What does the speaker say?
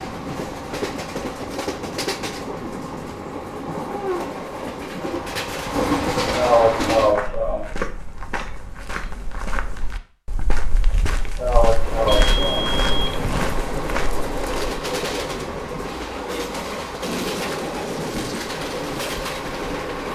(no speech)